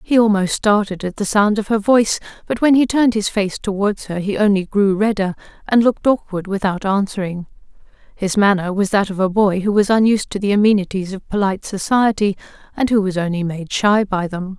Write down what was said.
He almost started at the sound of her voice, but when he turned his face towards her he only grew redder and looked awkward without answering. His manner was that of a boy who was unused to the amenities of polite society and who was only made shy by them.